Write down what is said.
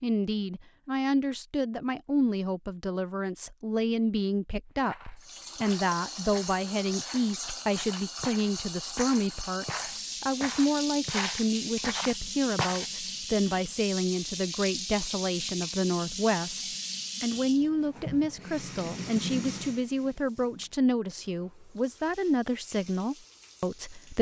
Indeed, I understood that my only hope of deliverance lay in being picked up, and that, though by heading east I should be clinging to the stormy parts, I was more likely to meet with a ship hereabouts than by sailing into the great desolation of the northwest. And when you looked at Miss Cristel, and she was too busy with her brooch to notice you, was that another signal?"